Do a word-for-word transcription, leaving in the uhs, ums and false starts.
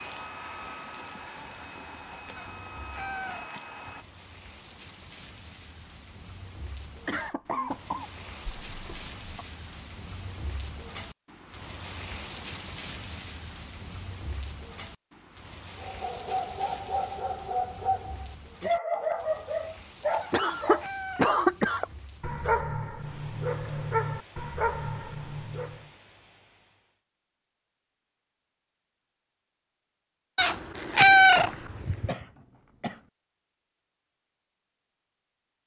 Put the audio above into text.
(no speech)